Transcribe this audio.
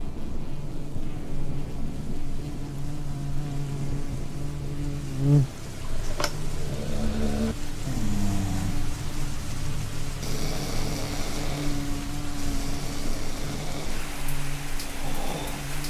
(no speech)